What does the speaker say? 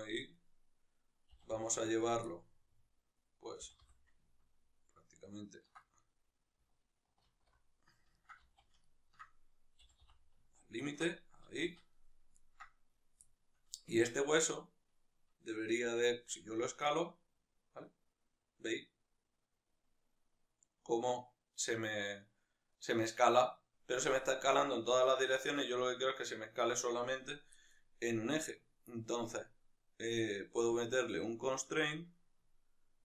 Ahí vamos a llevarlo pues prácticamente al límite, ahí. Y este hueso debería de, si yo lo escalo, ¿vale? ¿Veis cómo se me escala? Pero se me está escalando en todas las direcciones y yo lo que quiero es que se me escale solamente en un eje. Entonces puedo meterle un constraint